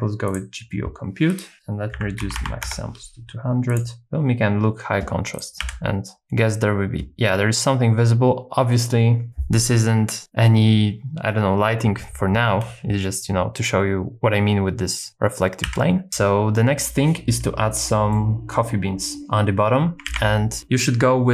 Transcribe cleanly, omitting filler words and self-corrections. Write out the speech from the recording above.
Let's go with GPU compute and let me reduce the max samples to 200. Then we can look high contrast and guess there will be, yeah, there is something visible. Obviously, this isn't any, I don't know, lighting for now. It's just, you know, to show you what I mean with this reflective plane. So the next thing is to add some coffee beans on the bottom, and you should go with